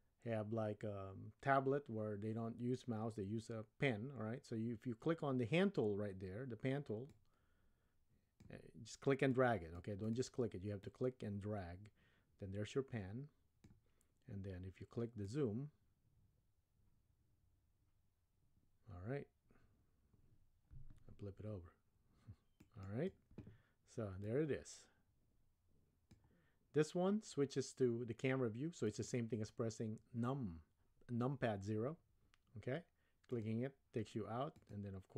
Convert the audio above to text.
have like a tablet where they don't use mouse, they use a pen, all right? So if you click on the hand tool right there, the pen tool, just click and drag it, okay? Don't just click it, you have to click and drag. Then there's your pen. And then if you click the zoom, all right, I flip it over. All right, so there it is. This one switches to the camera view, so it's the same thing as pressing numpad 0. Okay, clicking it takes you out, and then of course